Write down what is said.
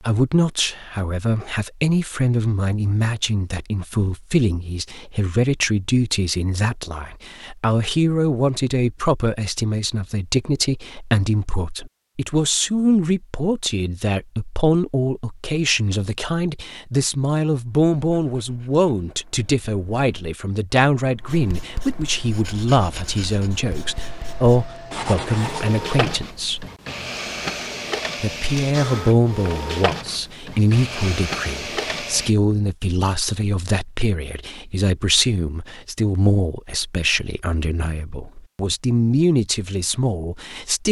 I would not, however, have any friend of mine imagine that in fulfilling his hereditary duties in that line, our hero wanted a proper estimation of their dignity and importance. It was soon reported that upon all occasions of the kind, the smile of Bon-Bon was wont to differ widely from the downright grin with which he would laugh at his own jokes, or welcome an acquaintance. That Pierre Bon-Bon was, in an equal degree, skilled in the philosophy of that period is, I presume, still more especially undeniable. Was diminutively small, still